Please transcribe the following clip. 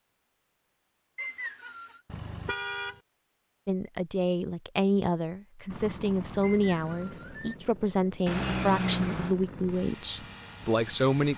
In a day like any other, consisting of so many hours, each representing a fraction of the weekly wage. Like so many